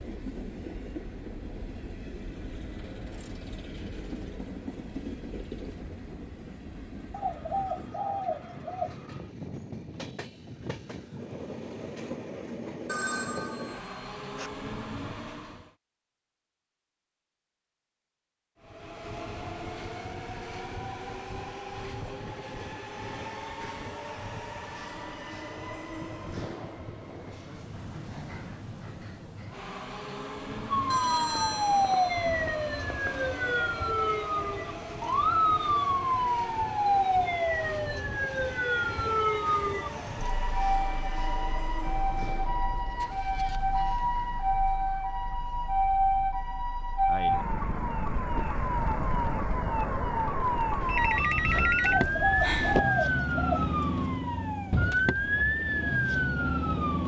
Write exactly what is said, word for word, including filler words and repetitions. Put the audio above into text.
(no speech)